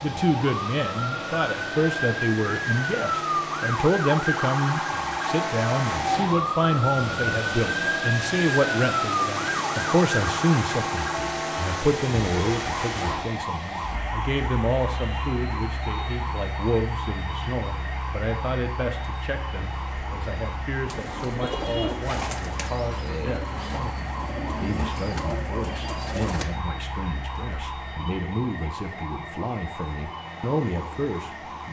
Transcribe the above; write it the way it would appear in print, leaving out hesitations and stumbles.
The 2 good men thought at first that they were in jest, and told them to come sit down and see what fine homes they had built, and say what rent they would ask. Of course I soon set them free, and I put them in order to take my place in the inn. I gave them all some food, which they ate like wolves in the snow, but I thought it best to check them, as I had fears that so much all at once would cause the death of some of them. They gave a start at my voice, then at my strange dress, and made a move as if they would fly from me. Know me at first,